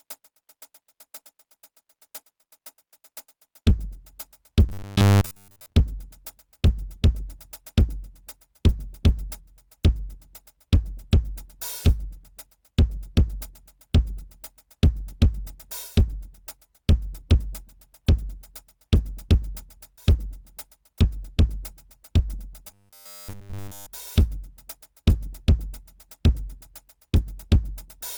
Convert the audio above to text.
(no speech)